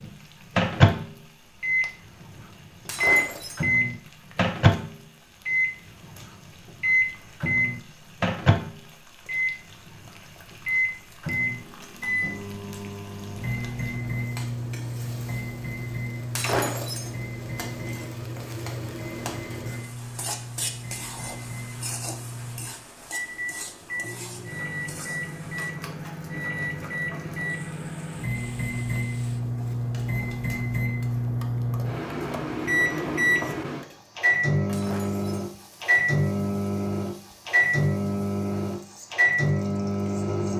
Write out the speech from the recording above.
(no speech)